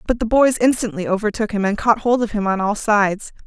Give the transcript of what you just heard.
But the boys instantly overtook him and caught hold of him on all sides.